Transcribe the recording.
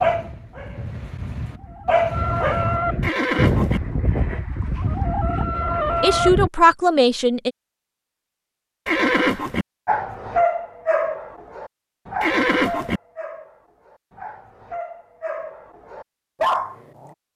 Issued a proclamation